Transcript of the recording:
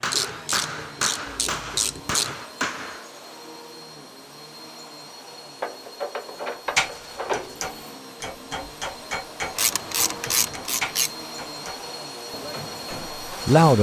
Louder.